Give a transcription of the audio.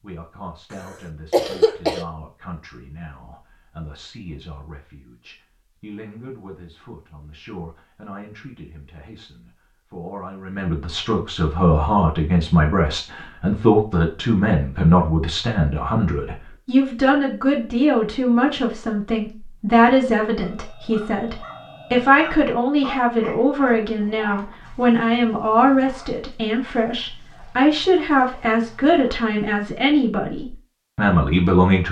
We are cast out, and this boat is our country now, and the sea is our refuge." He lingered with his foot on the shore, and I entreated him to hasten, for I remembered the strokes of her heart against my breast, and thought that 2 men could not withstand 100. "You've done a good deal too much of something. That is evident," he said. "If I could only have it over again now, when I am all rested and fresh, I should have as good a time as anybody." Family belonging to